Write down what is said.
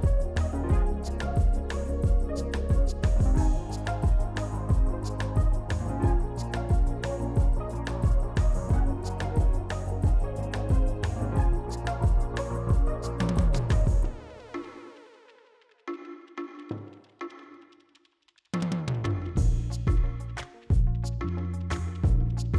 (no speech)